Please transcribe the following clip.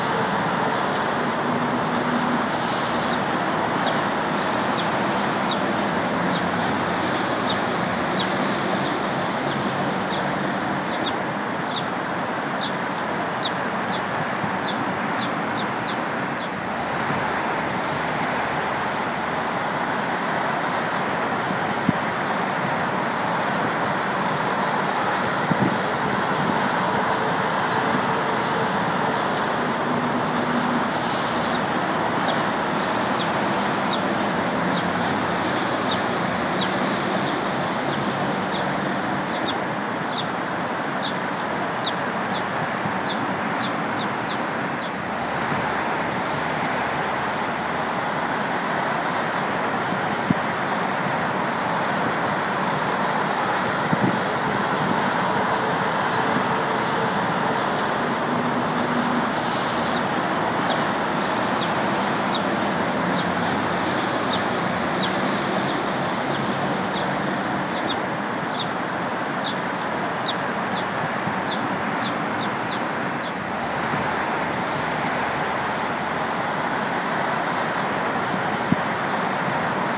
(no speech)